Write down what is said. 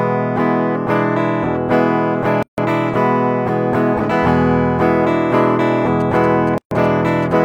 (no speech)